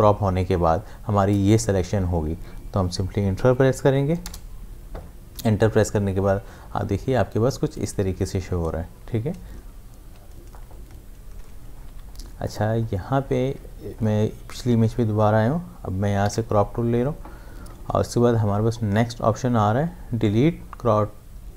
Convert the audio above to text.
Crop होने के बाद हमारी ये सिलेक्शन होगी। तो हम सिंपली इंटर प्रेस करेंगे। इंटर प्रेस करने के बाद आप देखिए आपके पास कुछ इस तरीके से शो हो रहा है, ठीक है। अच्छा, यहाँ पे मैं पिछली इमेज पे दोबारा आया हूँ। अब मैं यहाँ से क्रॉप टूल ले रहा हूँ और उसके बाद हमारे पास नेक्स्ट ऑप्शन आ रहा है डिलीट क्रॉप